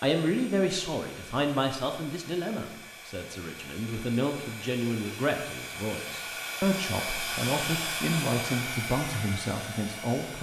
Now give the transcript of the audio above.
"I am really very sorry to find myself in this dilemma," said Sir Richmond, with a note of genuine regret in his voice. Birdshot then offered in writing to barter himself against all